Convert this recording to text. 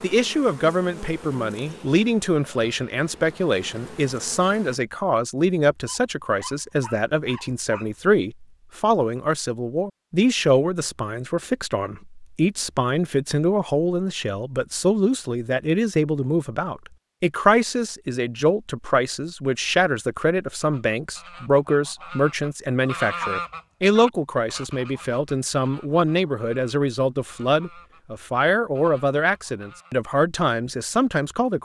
The issue of government paper money leading to inflation and speculation is assigned as a cause leading up to such a crisis as that of 1873, following our Civil War. These show where the spines were fixed on. Each spine fits into a hole in the shell, but so loosely that it is able to move about. A crisis is a jolt to prices which shatters the credit of some banks, brokers, merchants, and manufacturers. A local crisis may be felt in some one neighborhood as a result of flood, of fire, or of other accidents. Of hard times is sometimes called a